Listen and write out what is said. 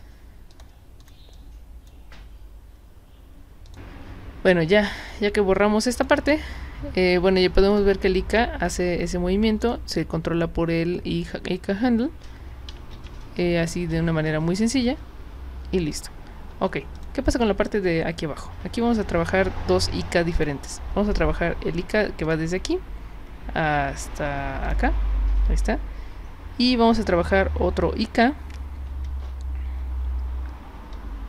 Bueno, ya que borramos esta parte, bueno, ya podemos ver que el IK hace ese movimiento, se controla por el IK handle, así de una manera muy sencilla, y listo. Ok, ¿qué pasa con la parte de aquí abajo? Aquí vamos a trabajar dos IK diferentes. Vamos a trabajar el IK que va desde aquí hasta acá, ahí está, y vamos a trabajar otro IK